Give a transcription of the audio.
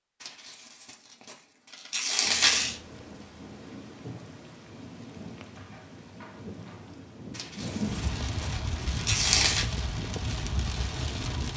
(no speech)